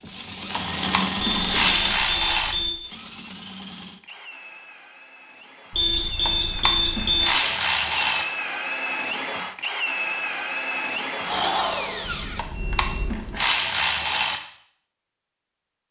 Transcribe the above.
(no speech)